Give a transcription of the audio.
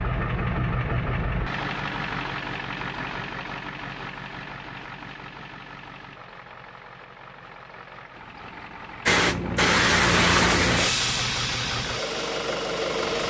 (no speech)